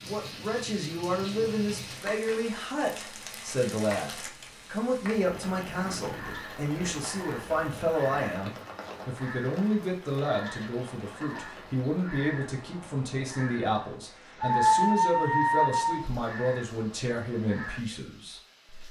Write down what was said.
"What wretches you are to live in this beggarly hut," said the lad. "Come with me up to my castle, and you shall see what a fine fellow I am." If we could only get the lad to go for the fruit, he wouldn't be able to keep from tasting the apples, and as soon as ever he fell asleep, my brothers would tear him in pieces.